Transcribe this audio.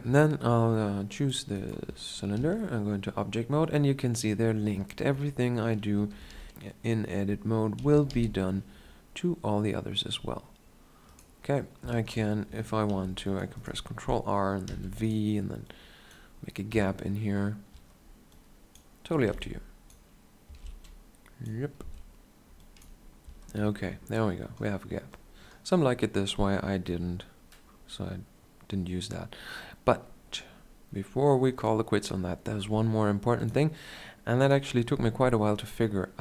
And then I'll choose the cylinder and go into object mode, and you can see they're linked. Everything I do in edit mode will be done to all the others as well. Okay, I can, if I want to, I can press Ctrl R and then V and then make a gap in here. Totally up to you. Yep. Okay, there we go. We have a gap. Some like it this way. I didn't, so I didn't use that. But before we call the quits on that, there's one more important thing, and that actually took me quite a while to figure